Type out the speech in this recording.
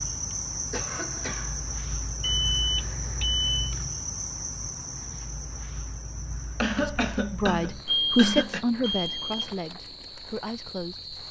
Bride, who sits on her bed cross-legged, her eyes closed,